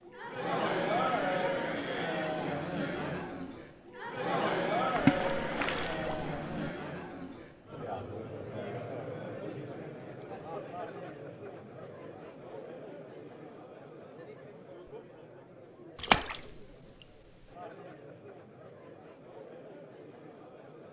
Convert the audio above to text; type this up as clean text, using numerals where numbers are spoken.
(no speech)